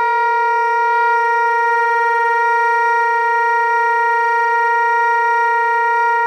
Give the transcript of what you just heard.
(no speech)